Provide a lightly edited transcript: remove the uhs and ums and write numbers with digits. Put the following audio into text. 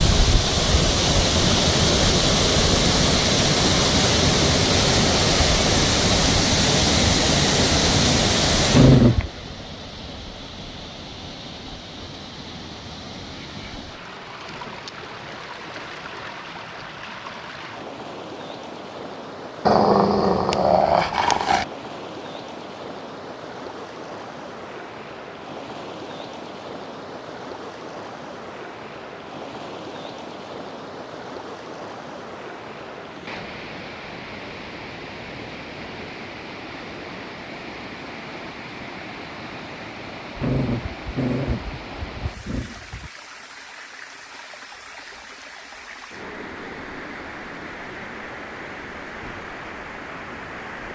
(no speech)